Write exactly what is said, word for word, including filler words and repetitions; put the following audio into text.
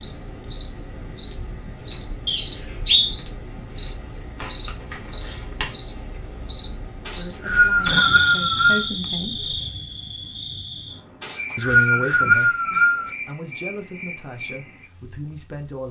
Running away from her and was jealous of Natasha, with whom he spent all